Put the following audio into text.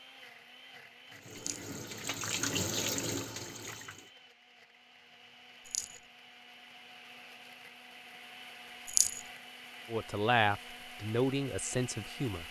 Or to laugh, denoting a sense of humor.